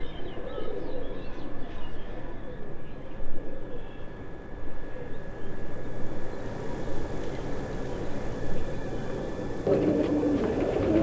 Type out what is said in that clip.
(no speech)